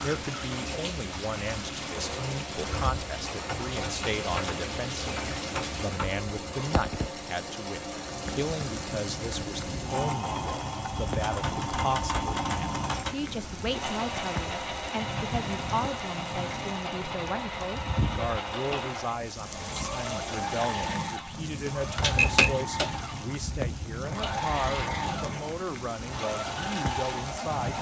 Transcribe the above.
There could be only one answer to this unequal contest if Brion stayed on the defensive. The man with the knife had to win, killing because this was the only way the battle could possibly end. You just wait till I tell you. And because you are blind that it's going to be so wonderful. The guard rolled his eyes up in silent rebellion and repeated in a toneless voice, "We stay here in the car and keep the motor running while you go inside